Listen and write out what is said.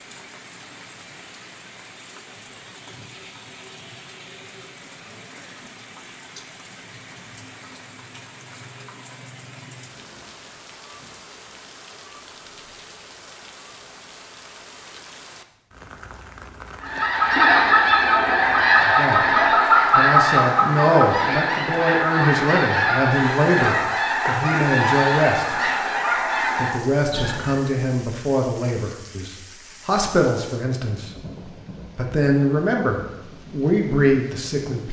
No, let the boy earn his living. Let him labor, that he may enjoy rest. But the rest has come to him before the labor. There's hospitals, for instance. But then remember, we breed the sickly people.